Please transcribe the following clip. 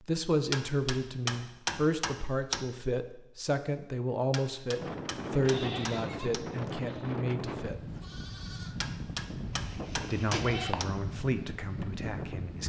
This was interpreted to mean, first, the parts will fit, second, they will almost fit, third, they do not fit and can't be made to fit. Did not wait for the Roman fleet to come to attack him in his